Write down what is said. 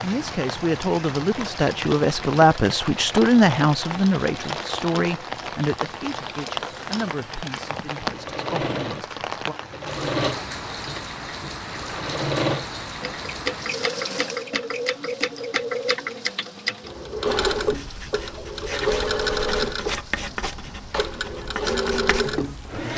In this case, we are told of a little statue of Aesculapius, which stood in the house of the narrator of the story, and at the feet of which a number of priests had been placed as offerings.